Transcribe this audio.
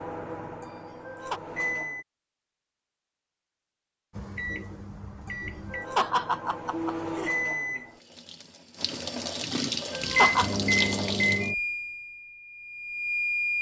(no speech)